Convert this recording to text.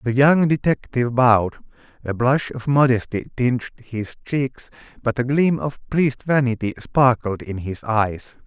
The young detective bowed. A blush of modesty tinged his cheeks, but a gleam of pleased vanity sparkled in his eyes.